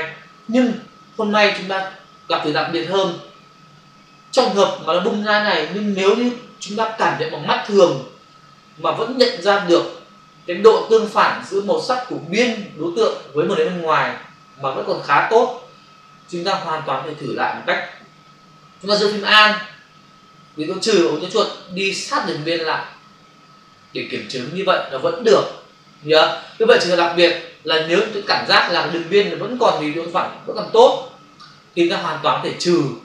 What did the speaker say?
Nhưng hôm nay chúng ta gặp từ đặc biệt hơn. Trong hợp mà nó bung ra này, nhưng nếu như chúng ta cảm nhận bằng mắt thường mà vẫn nhận ra được cái độ tương phản giữa màu sắc của biên đối tượng với một nền bên ngoài mà vẫn còn khá tốt, chúng ta hoàn toàn phải thử lại một cách. Chúng ta giữ phím An vì tôi trừ ổ chuột đi sát đường biên lại để kiểm chứng như vậy nó vẫn được. Nhớ như vậy trường hợp đặc biệt là nếu tôi cảm giác là đường biên nó vẫn còn vì độ phản vẫn còn tốt thì ta hoàn toàn có thể trừ